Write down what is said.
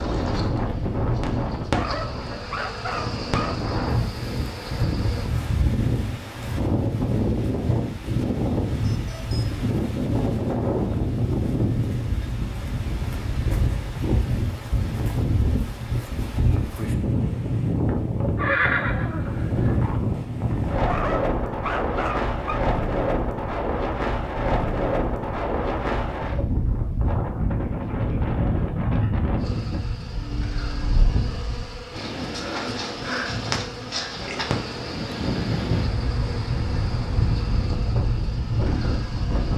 (no speech)